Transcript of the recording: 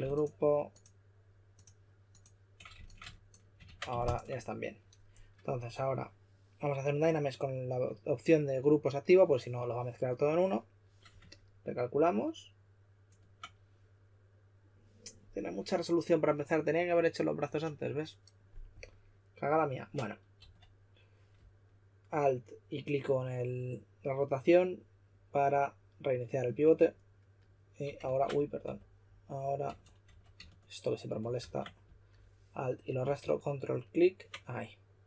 el grupo. Ahora ya están bien. Entonces ahora vamos a hacer un Dynamesh con la opción de grupos activo, pues si no lo va a mezclar todo en uno. Recalculamos. Tiene mucha resolución para empezar. Tenía que haber hecho los brazos antes, ¿ves? Cagada mía. Bueno. Alt y clico en la rotación para reiniciar el pivote. Y ahora, ahora, esto que siempre molesta. Alt y lo arrastro, control clic, ahí.